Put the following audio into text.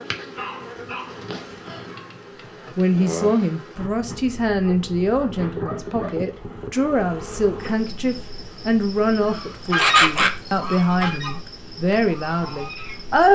When he saw him, thrust his hand into the old gentleman's pocket, drew out a silk handkerchief, and run off at full speed, out behind him, very loudly. "Oh!